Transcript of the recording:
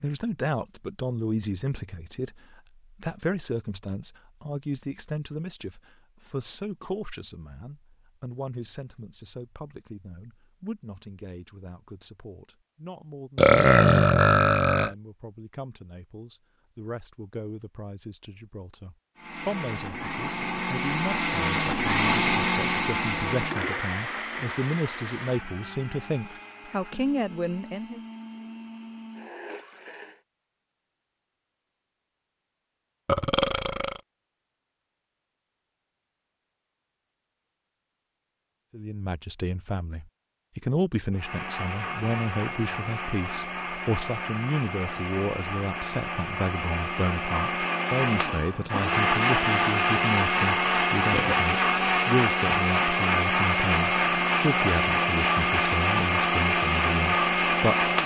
There is no doubt but Don Luisi is implicated. That very circumstance argues the extent of the mischief, for so cautious a man, and one whose sentiments are so publicly known, would not engage without good support. Not more than men will probably come to Naples. The rest will go with the prizes to Gibraltar. From those officers will be much more in such a getting possession of the town, as the ministers at Naples seem to think. How King Edwin and his... Sicilian Majesty and family. It can all be finished next summer, when I hope we shall have peace, or such a universal war as will upset that vagabond Bonaparte. I only say that I hope a little of your good nursing, will set me up for my campaign, should the Admir's permission return in the spring from the year. But